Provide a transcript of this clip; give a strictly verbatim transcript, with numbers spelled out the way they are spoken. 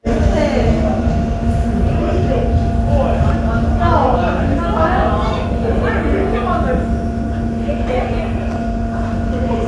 (no speech)